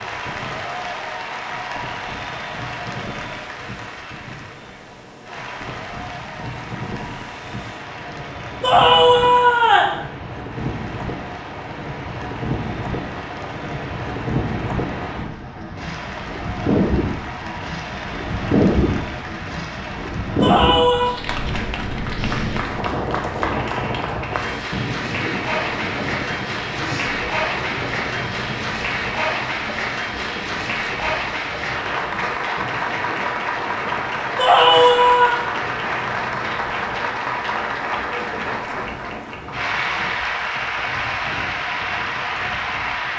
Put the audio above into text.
(no speech)